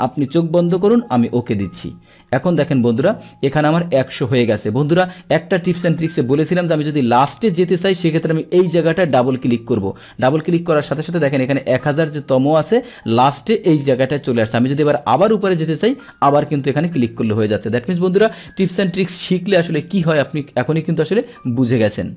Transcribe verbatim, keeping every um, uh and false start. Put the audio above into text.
আপনি চোখ বন্ধ করুন, আমি ওকে দিচ্ছি। এখন দেখেন বন্ধুরা এখানে আমার একশো হয়ে গেছে। বন্ধুরা একটা টিপস অ্যান্ড ট্রিক্সে বলেছিলাম যে আমি যদি লাস্টে যেতে চাই সেক্ষেত্রে আমি এই জায়গাটা ডাবল ক্লিক করব। ডাবল ক্লিক করার সাথে সাথে দেখেন এখানে এক হাজার যে তম আছে লাস্টে এই জায়গাটায় চলে আসছে। আমি যদি এবার আবার উপরে যেতে চাই আবার কিন্তু এখানে ক্লিক করলে হয়ে যাচ্ছে। দ্যাট মিনস বন্ধুরা টিপস অ্যান্ড ট্রিক্স শিখলে আসলে কি হয় আপনি এখনই কিন্তু আসলে বুঝে গেছেন।